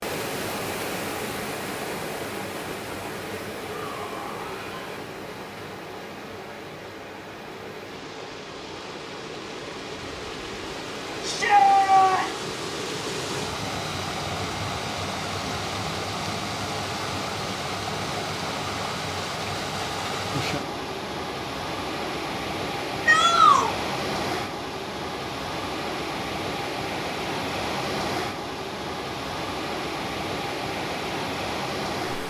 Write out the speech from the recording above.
(no speech)